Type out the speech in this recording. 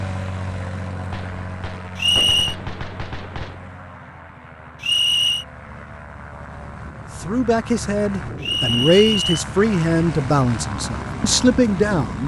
Threw back his head and raised his free hand to balance himself. Slipping down,